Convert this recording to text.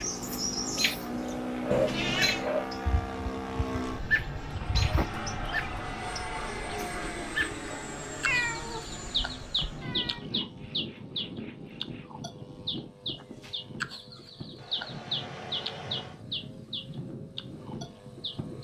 (no speech)